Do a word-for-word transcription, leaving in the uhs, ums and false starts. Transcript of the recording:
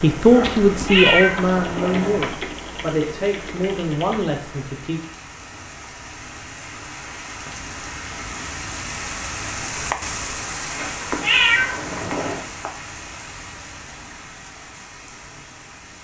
He thought he would see Old Man no more, but it takes more than one lesson to teach.